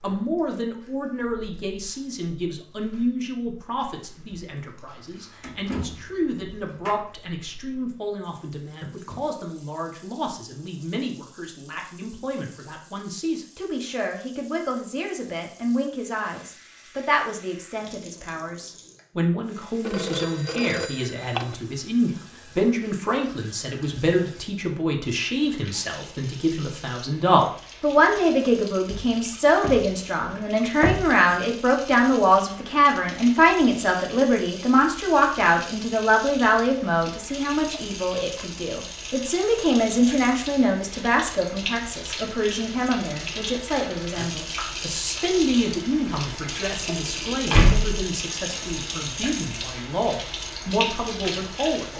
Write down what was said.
A more than ordinarily gay season gives unusual profits to these enterprises, and it's true that an abrupt and extreme falling off in demand would cause them large losses and leave many workers lacking employment for that one season. To be sure, he could wiggle his ears a bit and wink his eyes, but that was the extent of his powers. When one combs his own hair, he is adding to his income. Benjamin Franklin said it was better to teach a boy to shave himself than to give him $1,000. But one day the Gigaboo became so big and strong that in turning around it broke down the walls of the cavern, and finding itself at liberty, the monster walked out into the lovely Valley of Mo to see how much evil it could do. It soon became as internationally known as Tabasco from Texas, or Parisian Camembert, which it slightly resembles. The spending of income for dress and display had never been successfully forbidden by law. More probable than Orwell,